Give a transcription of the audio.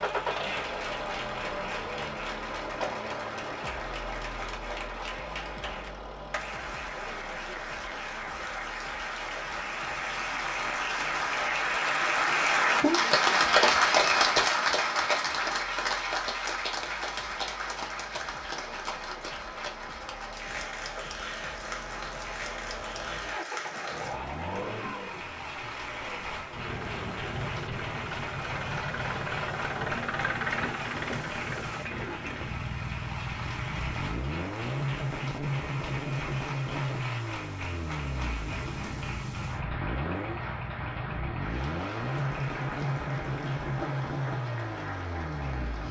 (no speech)